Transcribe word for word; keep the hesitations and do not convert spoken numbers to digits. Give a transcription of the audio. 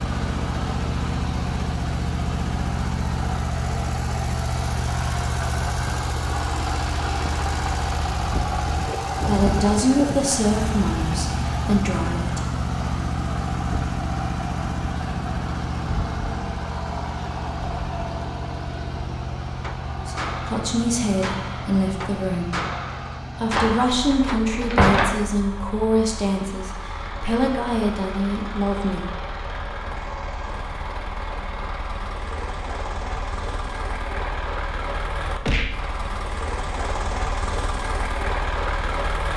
Let a dozen of the Seraph Mars and dry it. Clutching his head and left the room. After Russian country dances and chorus dances, Pelagaya Dani loved me.